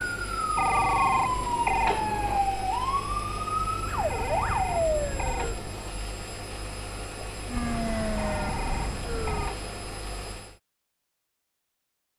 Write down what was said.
(no speech)